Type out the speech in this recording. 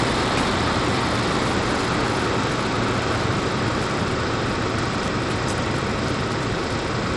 (no speech)